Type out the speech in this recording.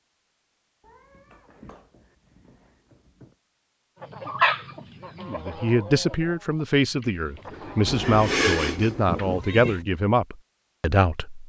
That he had disappeared from the face of the earth, Mrs. Mountjoy did not altogether give him up, a doubt.